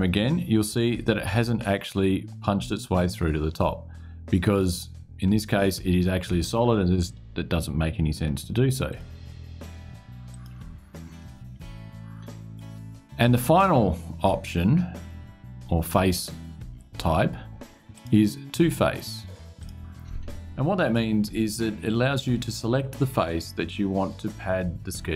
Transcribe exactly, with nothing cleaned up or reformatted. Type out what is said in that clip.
Again, you'll see that it hasn't actually punched its way through to the top, because in this case it is actually as solid as it doesn't make any sense to do so. And the final option or face type is two-face. And what that means is that it allows you to select the face that you want to pad the sketch